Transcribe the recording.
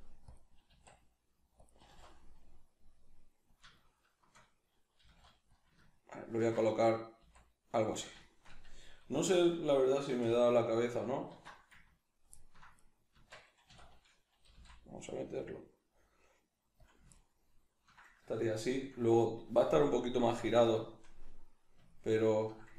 Lo voy a colocar algo así. No sé la verdad si me da la cabeza o no. Vamos a meterlo. Estaría así. Luego va a estar un poquito más girado, pero